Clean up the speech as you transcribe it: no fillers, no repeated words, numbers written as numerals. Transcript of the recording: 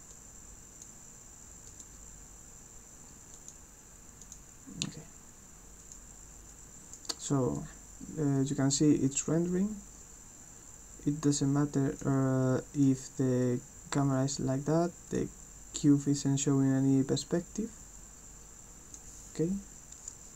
Okay, so as you can see, it's rendering. It doesn't matter if the camera is like that, the cube isn't showing any perspective. Okay,